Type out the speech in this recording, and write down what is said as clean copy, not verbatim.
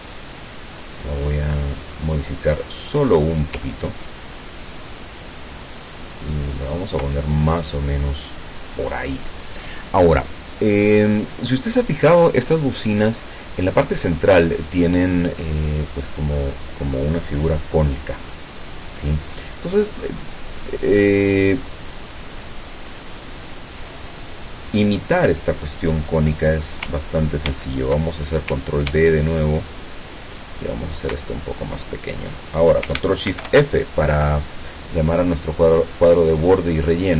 Lo voy a modificar solo un poquito y lo vamos a poner más o menos por ahí. Ahora, si usted se ha fijado, estas bocinas en la parte central tienen pues como una figura cónica, ¿sí? Entonces imitar esta cuestión cónica es bastante sencillo. Vamos a hacer control D de nuevo y vamos a hacer esto un poco más pequeño. Ahora control shift F para llamar a nuestro cuadro de borde y relleno.